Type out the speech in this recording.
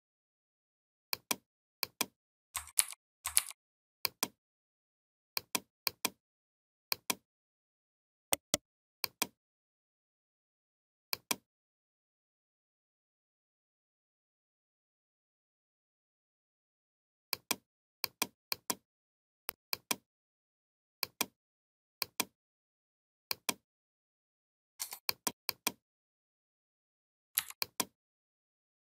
(no speech)